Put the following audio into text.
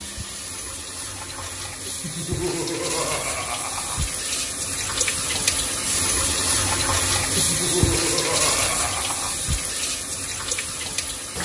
(no speech)